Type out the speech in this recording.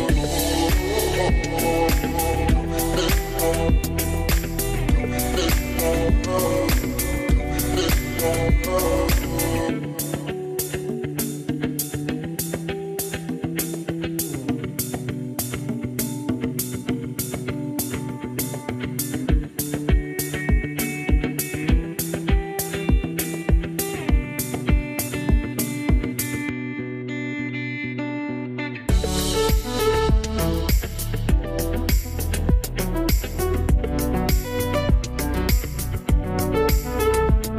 (no speech)